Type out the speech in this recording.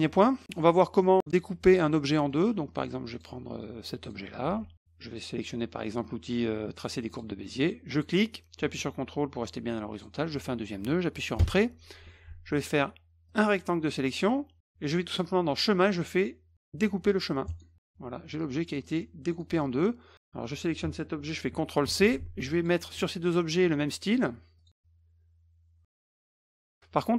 Point, on va voir comment découper un objet en deux. Donc par exemple, je vais prendre cet objet-là. Je vais sélectionner par exemple l'outil tracer des courbes de Bézier. Je clique, j'appuie sur CTRL pour rester bien à l'horizontale. Je fais un deuxième nœud, j'appuie sur Entrée. Je vais faire un rectangle de sélection et je vais tout simplement dans Chemin, je fais découper le chemin. Voilà, j'ai l'objet qui a été découpé en deux. Alors je sélectionne cet objet, je fais CTRL-C. Je vais mettre sur ces deux objets le même style. Par contre,